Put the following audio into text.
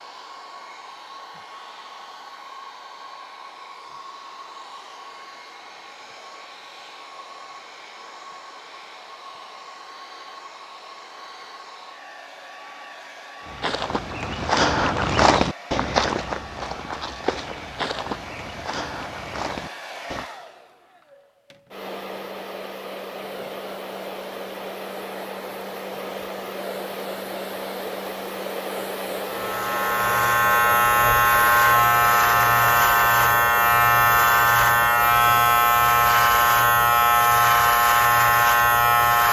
(no speech)